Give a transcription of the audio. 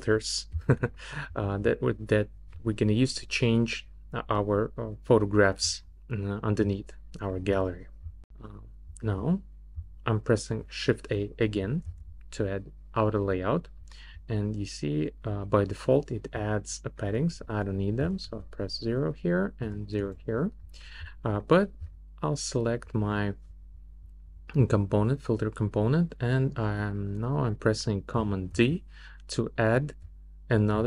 filters that we're going to use to change our photographs underneath our gallery. Now I'm pressing Shift-A again to add outer layout, and you see by default it adds paddings. I don't need them, so I press 0 here and 0 here, but I'll select my component, filter component, and now I'm pressing Command D to add another